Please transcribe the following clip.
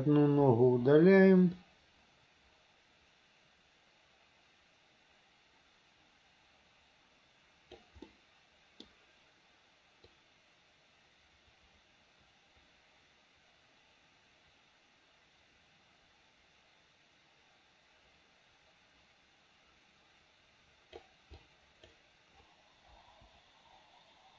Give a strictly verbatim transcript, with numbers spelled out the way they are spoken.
Одну ногу удаляем.